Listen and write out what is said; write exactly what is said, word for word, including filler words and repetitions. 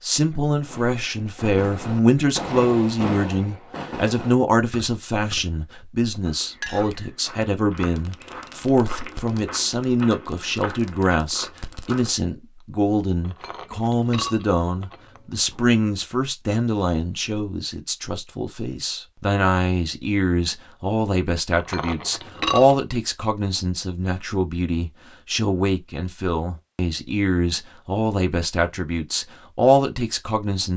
simple and fresh and fair, from winter's close emerging, as if no artifice of fashion, business, politics had ever been, forth from its sunny nook of sheltered grass, innocent, golden, calm as the dawn, the spring's first dandelion shows its trustful face. Thine eyes, ears, all thy best attributes, all that takes cognizance of natural beauty, shall wake and fill. Eyes, ears, all thy best attributes, all that takes cognizance